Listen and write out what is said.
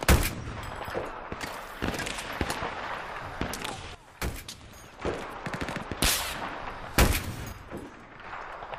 (no speech)